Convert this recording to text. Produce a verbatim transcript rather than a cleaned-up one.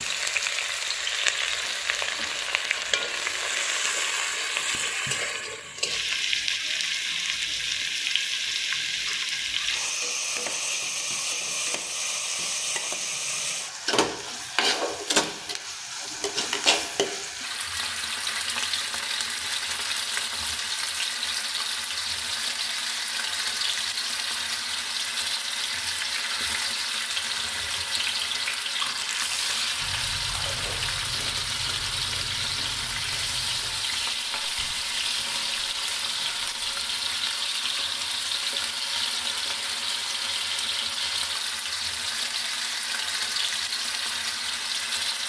(no speech)